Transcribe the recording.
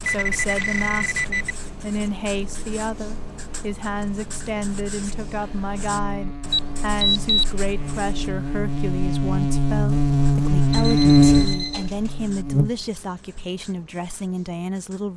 So said the master, and in haste the other, his hands extended and took up my guide, hands whose great pressure Hercules once felt. The elegant tea, and then came the delicious occupation of dressing in Diana's little